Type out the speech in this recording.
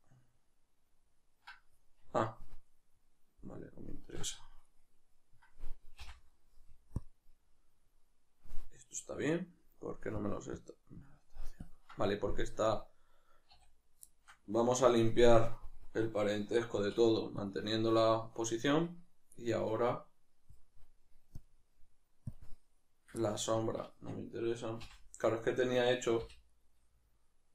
Vale, no me interesa. Esto está bien. ¿Por qué no me lo está haciendo? Vale, porque está... Vamos a limpiar el parentesco de todo, manteniendo la posición. Y ahora... La sombra no me interesa. Claro, es que tenía hecho